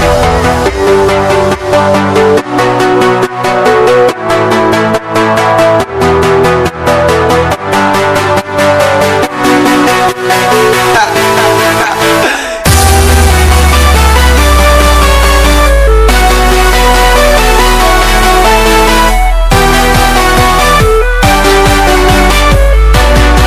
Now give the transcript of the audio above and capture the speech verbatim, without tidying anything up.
(no speech)